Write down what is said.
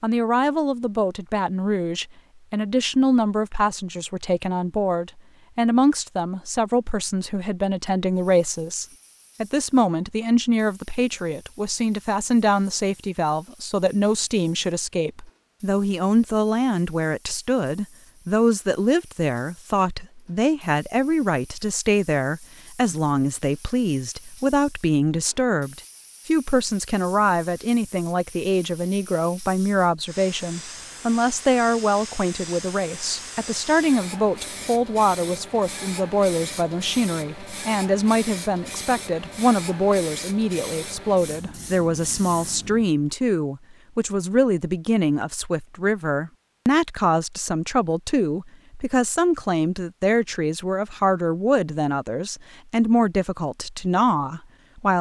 On the arrival of the boat at Baton Rouge, an additional number of passengers were taken on board, and amongst them several persons who had been attending the races. At this moment the engineer of the Patriot was seen to fasten down the safety valve so that no steam should escape. Though he owned the land where it stood, those that lived there thought they had every right to stay there as long as they pleased, without being disturbed. Few persons can arrive at anything like the age of a Negro by mere observation, unless they are well acquainted with the race. At the starting of the boat, cold water was forced into the boilers by the machinery, and, as might have been expected, one of the boilers immediately exploded. There was a small stream, too, which was really the beginning of Swift River. That caused some trouble, too, because some claimed that their trees were of harder wood than others, and more difficult to gnaw,